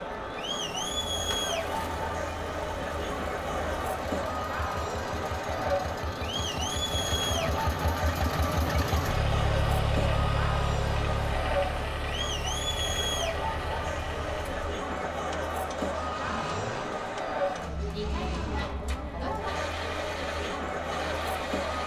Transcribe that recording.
(no speech)